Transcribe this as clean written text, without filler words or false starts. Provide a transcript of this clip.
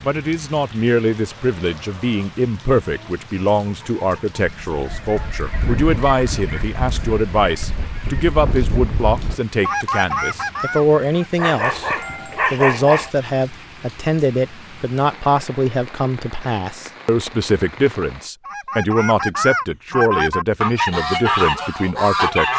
But it is not merely this privilege of being imperfect which belongs to architectural sculpture. Would you advise him, if he asked your advice, to give up his wood blocks and take to canvas? If it were anything else, the results that have attended it could not possibly have come to pass. No specific difference, and you will not accept it, surely, as a definition of the difference between architecture